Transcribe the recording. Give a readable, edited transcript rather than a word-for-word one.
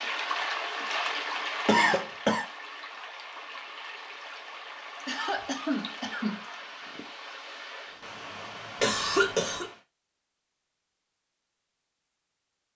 (no speech)